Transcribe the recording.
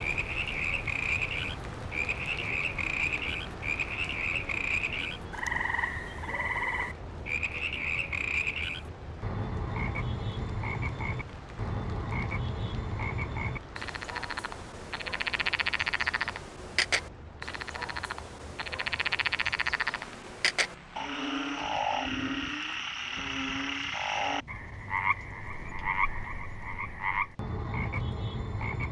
(no speech)